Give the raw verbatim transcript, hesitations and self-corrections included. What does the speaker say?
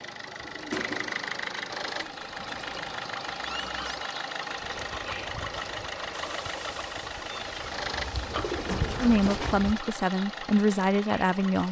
Name of Clement the seventh and resided at Avignon.